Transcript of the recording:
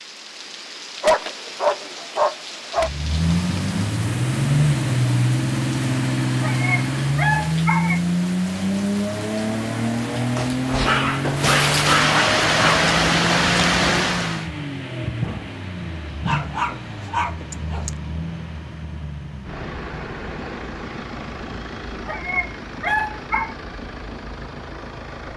(no speech)